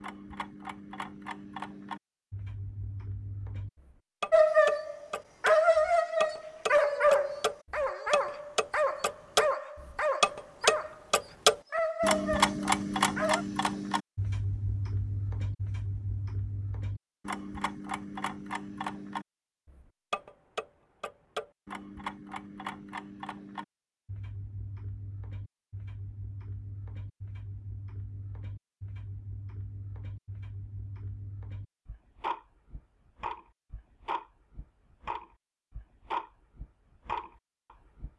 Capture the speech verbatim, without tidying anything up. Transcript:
(no speech)